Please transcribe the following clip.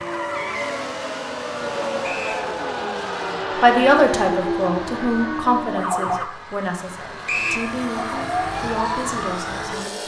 by the other type of girl to whom confidences were necessary. GB1, we all busy ourselves.